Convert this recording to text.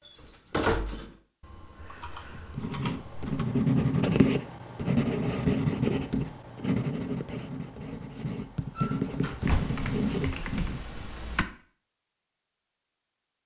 (no speech)